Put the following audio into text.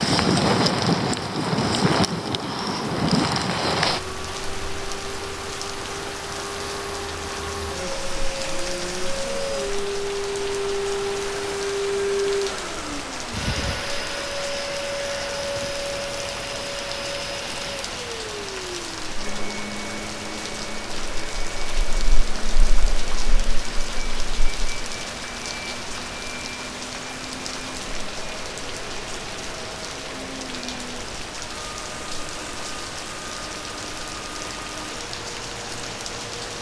(no speech)